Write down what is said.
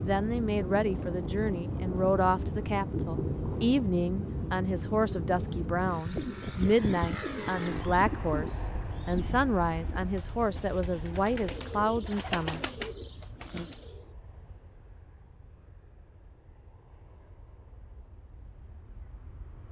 Then they made ready for the journey and rode off to the capital. Evening on his horse of dusky brown, midnight on his black horse, and sunrise on his horse that was as white as clouds in summer.